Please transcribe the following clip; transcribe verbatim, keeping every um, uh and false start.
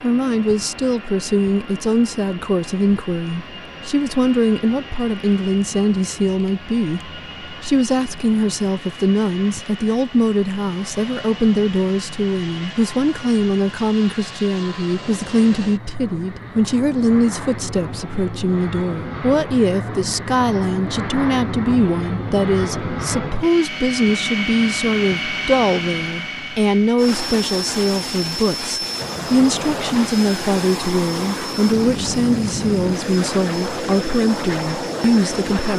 Her mind was still pursuing its own sad course of inquiry. She was wondering in what part of England Sandy Seal might be. She was asking herself if the nuns at the old moated house ever opened their doors to women, whose one claim on their common Christianity was the claim to be pitied, when she heard Linley's footsteps approaching the door. What if the Skyland should turn out to be one? That is, suppose business should be sort of dull there, and no special sale for books. The instructions in my father's will, under which Sandy Seal has been sold, are peremptory. Use the comparative.